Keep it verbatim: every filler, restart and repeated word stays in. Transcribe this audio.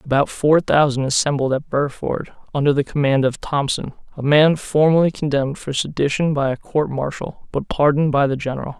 About four thousand assembled at Burford under the command of Thompson, a man formerly condemned for sedition by a court-martial, but pardoned by the general.